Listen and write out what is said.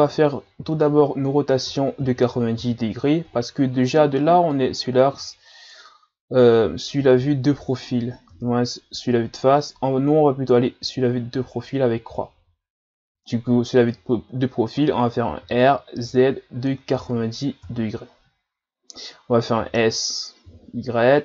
On va faire tout d'abord une rotation de 90 degrés parce que déjà de là on est sur l'axe, sur la vue de profil, sur la vue de face. Nous on va plutôt aller sur la vue de profil avec croix. Du coup sur la vue de profil on va faire un RZ de 90 degrés. On va faire un SY